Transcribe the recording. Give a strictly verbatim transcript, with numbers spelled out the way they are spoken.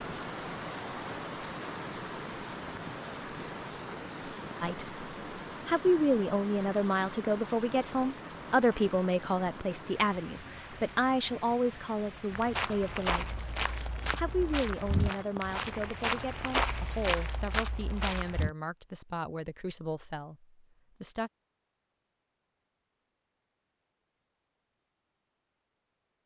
Right. Have we really only another mile to go before we get home? Other people may call that place the Avenue, but I shall always call it the White Way of Delight. Have we really only another mile to go before we get home? A hole several feet in diameter marked the spot where the crucible fell. The stuff